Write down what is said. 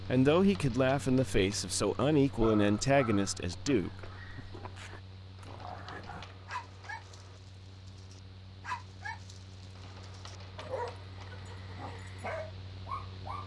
And though he could laugh in the face of so unequal an antagonist as Duke,